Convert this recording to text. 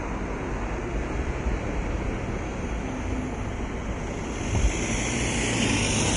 (no speech)